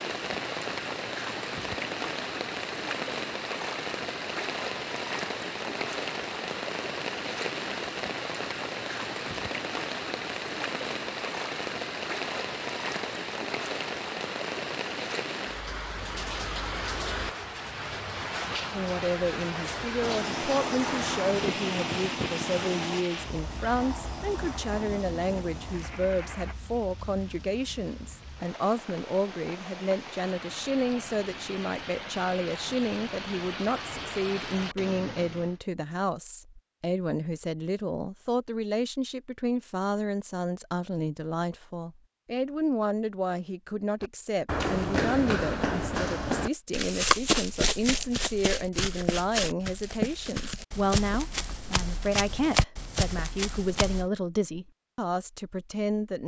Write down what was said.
or whatever in his figure was a portman to show that he had lived for several years in France and could chatter in a language whose verbs had 4 conjugations, and Osmond Orgreave had lent Janet a shilling so that she might bet Charlie a shilling that he would not succeed in bringing Edwin to the house. Edwin, who said little, thought the relationship between father and sons utterly delightful. Edwin wondered why he could not accept and be done with it, instead of persisting in a sequence of insincere and even lying hesitations. "Well now, I'm afraid I can't," said Matthew, who was getting a little dizzy. Asked to pretend that